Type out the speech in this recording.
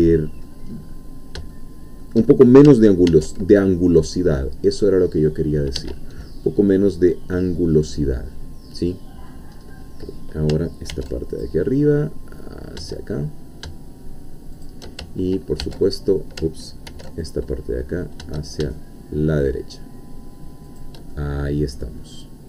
un poco menos de angulosidad. Eso era lo que yo quería decir. Un poco menos de angulosidad, ¿sí? Ahora esta parte de aquí arriba hacia acá, y por supuesto esta parte de acá hacia la derecha. Ahí estamos.